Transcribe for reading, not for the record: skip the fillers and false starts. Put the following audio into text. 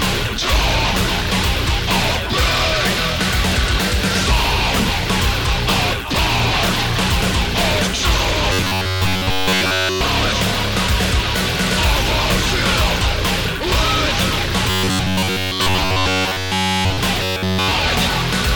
(no speech)